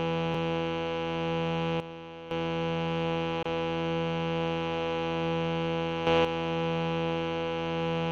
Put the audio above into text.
(no speech)